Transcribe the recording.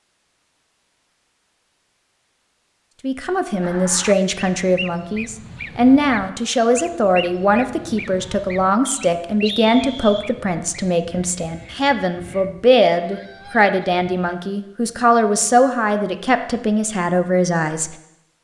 To become of him in this strange country of monkeys? And now, to show his authority, one of the keepers took a long stick and began to poke the prince to make him stand. "Heaven forbid!" cried a dandy monkey, whose collar was so high that it kept tipping his hat over his eyes.